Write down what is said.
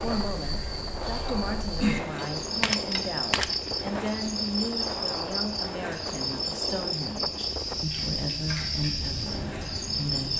For a moment, Dr. Martin's mind hung in doubt, and then he knew the young American of Stonehenge. Forever and ever. Amen.